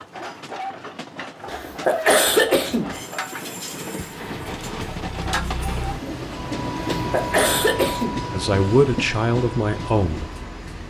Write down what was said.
As I would a child of my own,